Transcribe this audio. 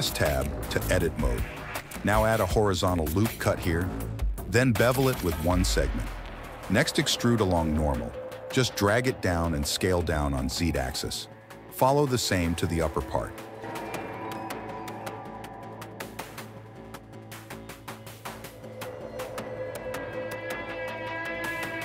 tab to edit mode. Now add a horizontal loop cut here, then bevel it with one segment. Next, extrude along normal. Just drag it down and scale down on Z-axis. Follow the same to the upper part.